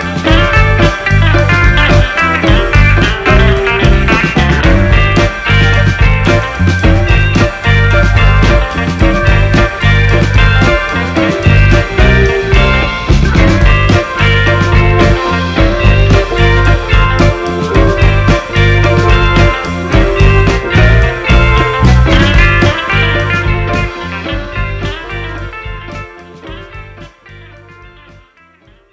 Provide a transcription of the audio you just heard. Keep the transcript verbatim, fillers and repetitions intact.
(no speech)